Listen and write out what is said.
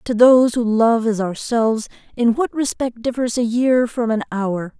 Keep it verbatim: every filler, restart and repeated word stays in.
To those who love as ourselves, in what respect differs a year from an hour?